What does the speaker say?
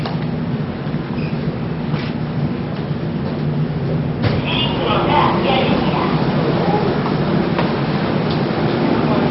(no speech)